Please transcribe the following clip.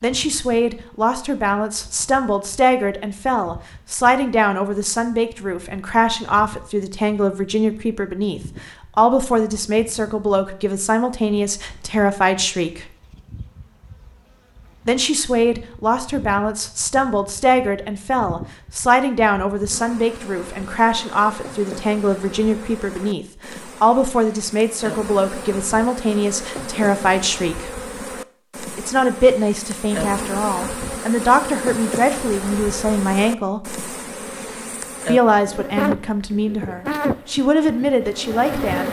Then she swayed, lost her balance, stumbled, staggered, and fell, sliding down over the sun-baked roof and crashing off it through the tangle of Virginia creeper beneath, all before the dismayed circle below could give a simultaneous, terrified shriek. Then she swayed, lost her balance, stumbled, staggered, and fell, sliding down over the sun-baked roof and crashing off it through the tangle of Virginia creeper beneath, all before the dismayed circle below could give a simultaneous, terrified shriek. It's not a bit nice to faint after all, and the doctor hurt me dreadfully when he was setting my ankle. Realized what Anne had come to mean to her. She would have admitted that she liked Anne,